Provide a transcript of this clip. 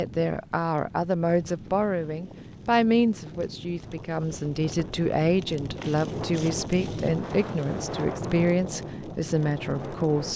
There are other modes of borrowing, by means of which youth becomes indebted to age, and love to respect, and ignorance to experience is a matter of course.